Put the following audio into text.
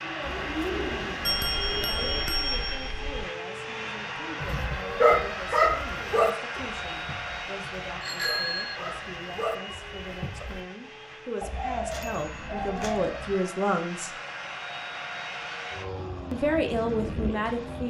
Who was past help with a bullet through his lungs. Very ill with rheumatic fever.